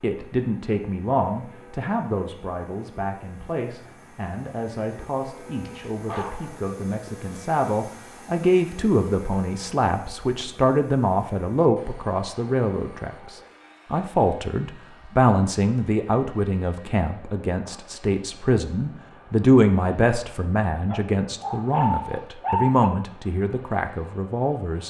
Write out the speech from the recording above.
It didn't take me long to have those bridles back in place, and as I tossed each over the peak of the Mexican saddle, I gave 2 of the ponies slaps which started them off at a lope across the railroad tracks. I faltered, balancing the outwitting of camp against State's prison, the doing my best for Madge against the wrong of it, every moment to hear the crack of revolvers